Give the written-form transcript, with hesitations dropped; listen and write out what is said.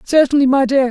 Certainly, my dear.